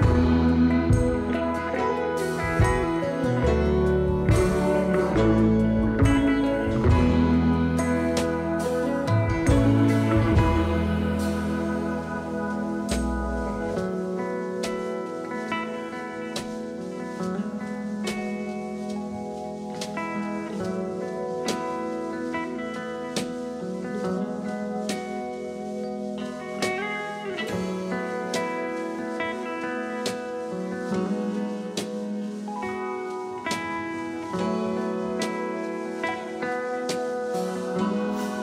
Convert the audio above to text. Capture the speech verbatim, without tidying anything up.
(no speech)